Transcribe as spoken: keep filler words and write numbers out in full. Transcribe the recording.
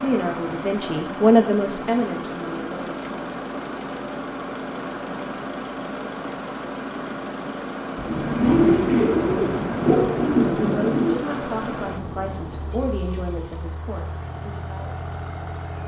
Leonardo da Vinci, one of the most eminent among the world. Those who did not profit by his vices or the enjoyments of his court.